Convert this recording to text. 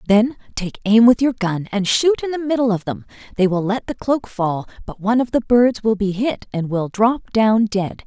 Then take aim with your gun and shoot in the middle of them. They will let the cloak fall, but one of the birds will be hit and will drop down dead.